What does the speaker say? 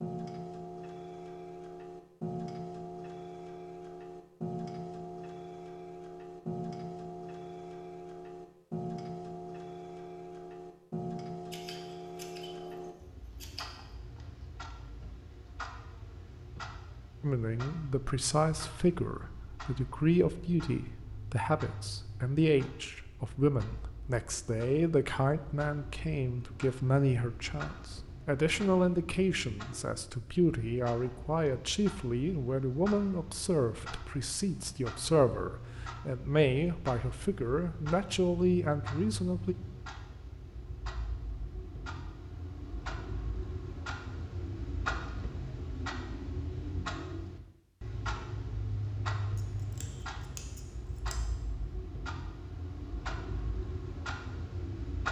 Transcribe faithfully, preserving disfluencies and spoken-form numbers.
The precise figure, the degree of beauty, the habits, and the age of women. Next day, the kind man came to give Mani her chance. Additional indications as to beauty are required chiefly where the woman observed precedes the observer, and may, by her figure, naturally and reasonably